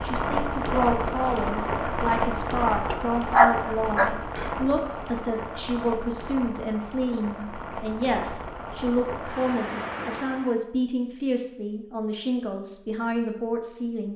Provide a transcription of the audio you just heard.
She seemed to grow taller, like a scarf thrown out long. Looked as if she were pursued and fleeing, and yes, she looked tormented. The sun was beating fiercely on the shingles behind the board ceiling.